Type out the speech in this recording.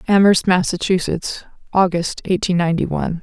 Amherst, Massachusetts, August 1891.